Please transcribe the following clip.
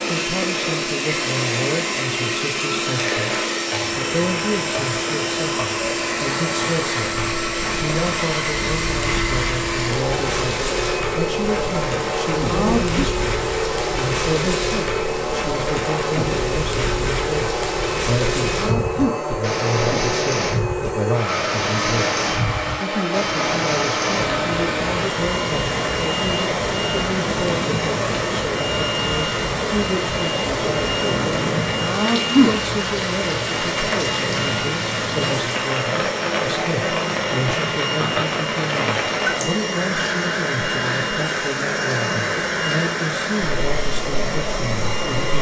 Intelligent delivery work as your sister's husband, ikaw ang guilty of something. I did swear something. She now thought of her own life brother in the older days. What she recalled, she remembered the history of it, and before her tongue, she was looking glamorously to Miss Ware. Marcy, did not know how to say the lie in these words. If he left her 2 hours first, he would find it more comfortable, and he would probably form the bedroom so that the time through which he desired to avoid her would take several minutes of comparison with his, said Mrs. Wharton. Still, Lucian could not think of her now. But at last she was elected in a platform at Riverdale, and was soon about to start her trial in